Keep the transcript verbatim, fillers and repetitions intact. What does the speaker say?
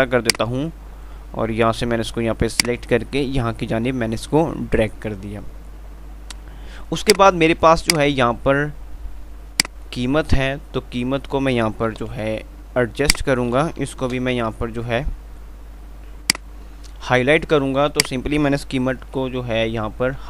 कर देता हूँ और यहाँ से मैंने इसको यहाँ पे सिलेक्ट करके यहाँ की जानिब मैंने इसको ड्रैग कर दिया। उसके बाद मेरे पास जो है यहाँ पर कीमत है, तो कीमत को मैं यहाँ पर जो है एडजस्ट करूँगा। इसको भी मैं यहाँ पर जो है हाईलाइट करूँगा। तो सिंपली मैंने इस कीमत को जो है यहाँ पर